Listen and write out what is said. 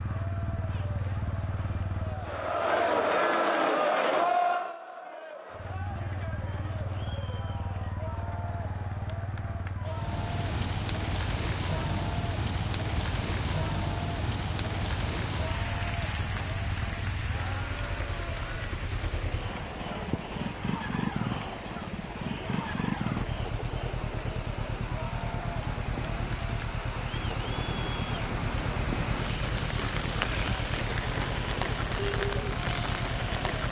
(no speech)